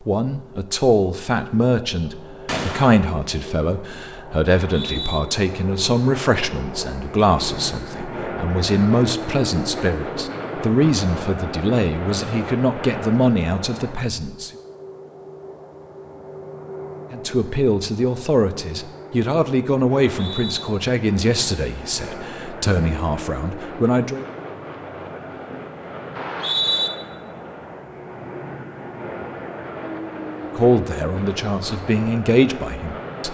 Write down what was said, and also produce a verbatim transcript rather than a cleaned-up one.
One, a tall, fat merchant, a kind-hearted fellow, had evidently partaken of some refreshments and a glass of something, and was in most pleasant spirits. The reason for the delay was that he could not get the money out of the peasants. He had to appeal to the authorities. "You'd hardly gone away from Prince Korchagin's yesterday," he said, turning half round, "when I drove..." called there on the chance of being engaged by him.